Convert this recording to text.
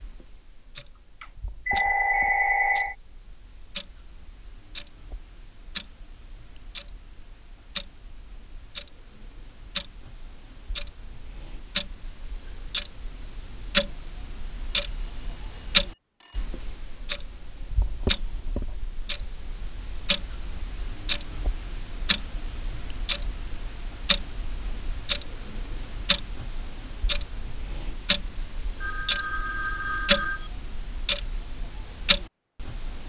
(no speech)